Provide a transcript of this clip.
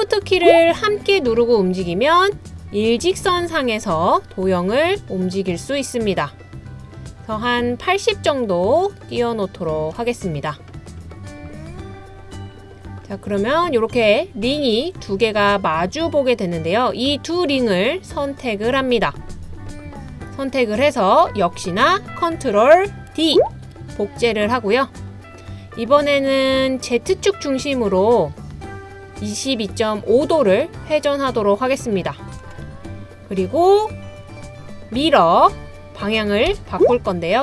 Shift 키를 함께 누르고 움직이면 일직선상에서 도형을 움직일 수 있습니다. 한 80 정도 띄워놓도록 하겠습니다. 자, 그러면 이렇게 링이 두 개가 마주 보게 되는데요. 이 두 링을 선택을 합니다. 선택을 해서 역시나 컨트롤 D 복제를 하고요. 이번에는 Z축 중심으로 22.5도를 회전하도록 하겠습니다. 그리고 미러 방향을 바꿀 건데요.